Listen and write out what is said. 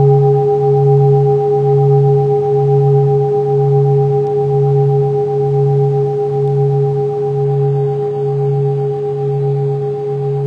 (no speech)